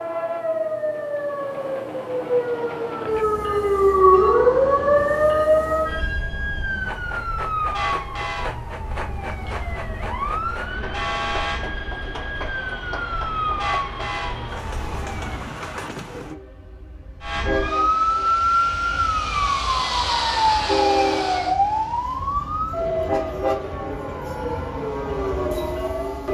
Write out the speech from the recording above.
(no speech)